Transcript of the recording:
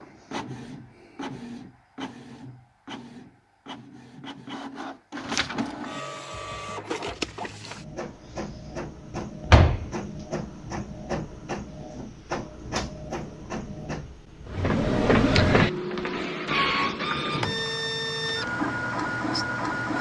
(no speech)